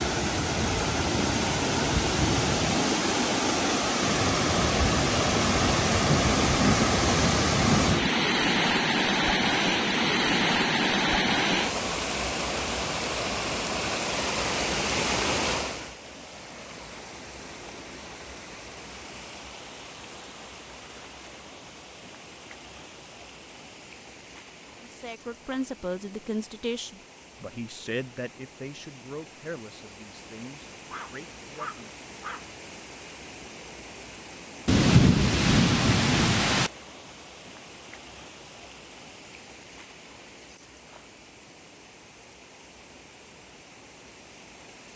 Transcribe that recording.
Sacred principles in the Constitution. But he said that if they should grow careless of these things, great judgment.